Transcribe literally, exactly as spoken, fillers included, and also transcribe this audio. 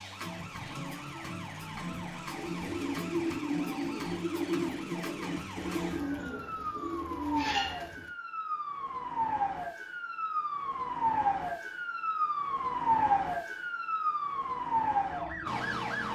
(no speech)